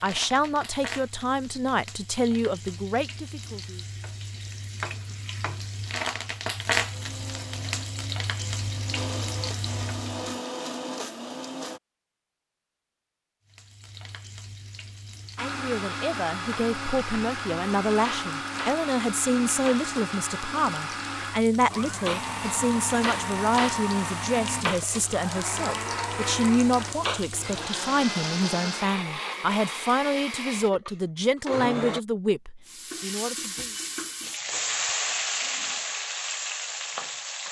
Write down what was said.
I shall not take your time tonight to tell you of the great difficulties. Angrier than ever, he gave poor Pinocchio another lashing. Elinor had seen so little of Mr. Palmer, and in that little had seen so much variety in his address to her sister and herself, that she knew not what to expect to find him in his own family. I had finally to resort to the gentle language of the whip in order to be...